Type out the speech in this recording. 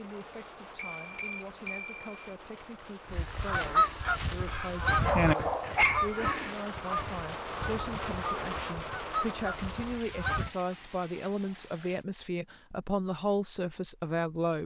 In the effective time in what in agriculture are technically called fellows, or opposers. We recognise by science certain chemical actions which are continually exercised by the elements of the atmosphere upon the whole surface of our globe.